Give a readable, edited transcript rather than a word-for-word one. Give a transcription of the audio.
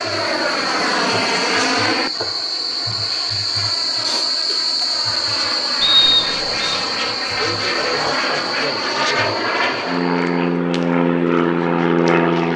(no speech)